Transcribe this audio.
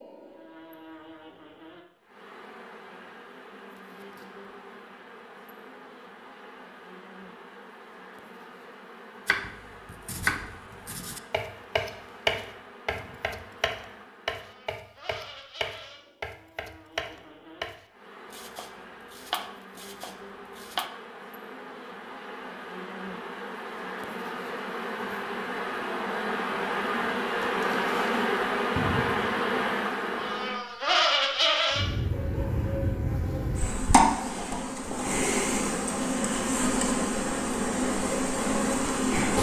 (no speech)